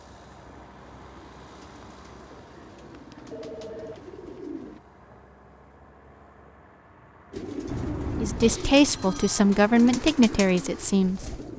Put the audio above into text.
Is distasteful to some government dignitaries, it seems.